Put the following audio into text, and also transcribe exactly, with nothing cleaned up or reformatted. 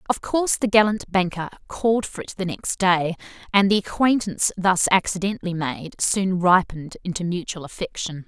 Of course, the gallant banker called for it the next day, and the acquaintance thus accidentally made soon ripened into mutual affection.